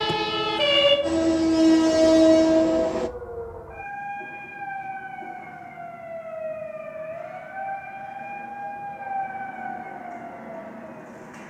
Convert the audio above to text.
(no speech)